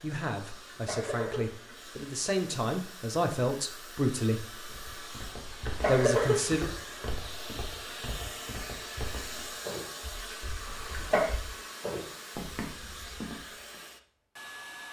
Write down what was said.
"You have," I said frankly, but at the same time, as I felt, brutally. There was a